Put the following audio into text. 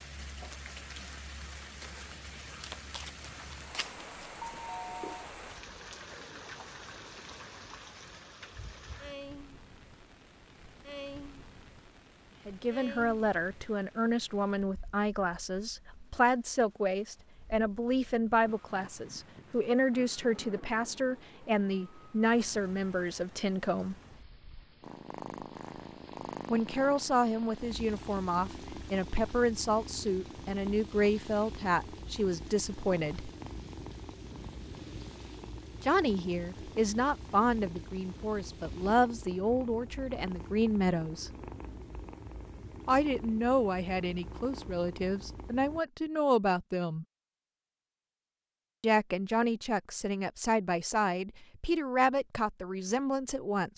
Had given her a letter to an earnest woman with eyeglasses, plaid silk waist, and a belief in Bible classes, who introduced her to the pastor and the nicer members of Tincombe. When Carol saw him with his uniform off, in a pepper and salt suit and a new gray felt hat, she was disappointed. Johnny here is not fond of the Green Forest, but loves the old orchard and the green meadows. I didn't know I had any close relatives, and I want to know about them. Jack and Johnny Chuck sitting up side by side, Peter Rabbit caught the resemblance at once.